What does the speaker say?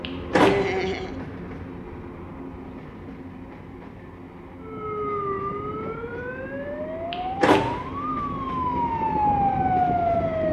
(no speech)